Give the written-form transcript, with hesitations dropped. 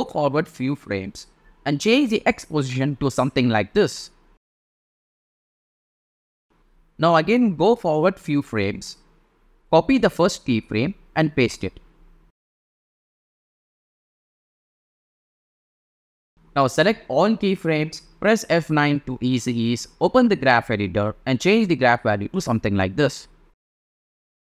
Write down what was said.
forward few frames and change the X position to something like this. Now again go forward few frames, copy the first keyframe and paste it. Now select all keyframes, press F9 to ease, open the graph editor and change the graph value to something like this.